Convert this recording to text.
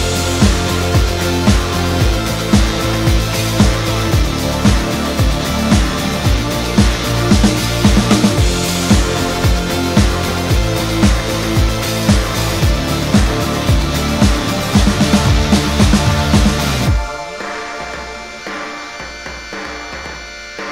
(no speech)